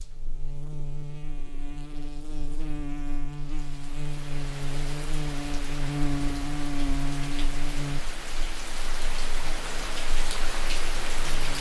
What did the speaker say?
(no speech)